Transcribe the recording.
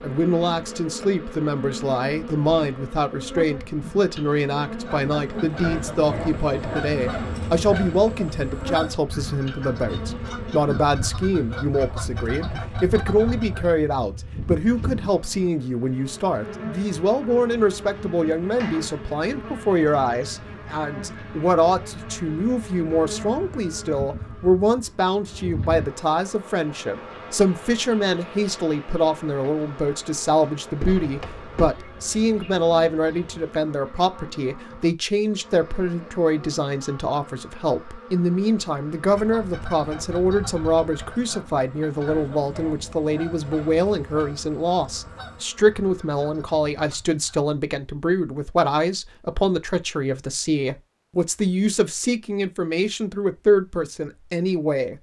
And when relaxed in sleep the members lie, the mind without restraint can flit and reenact by night the deeds that occupied the day. I shall be well content if chance helps us him about. Not a bad scheme, Eumolpus agreed, if it could only be carried out, but who could help seeing you when you start? These well-born and respectable young men be suppliant before your eyes, and what ought to move you more strongly still, were once bound to you by the ties of friendship. Some fishermen hastily put off in their little boats to salvage the booty, but seeing men alive and ready to defend their property, they changed their predatory designs into offers of help. In the meantime, the governor of the province had ordered some robbers crucified near the little vault in which the lady was bewailing her recent loss. Stricken with melancholy, I stood still and began to brood, with wet eyes, upon the treachery of the sea. What's the use of seeking information through a third person anyway?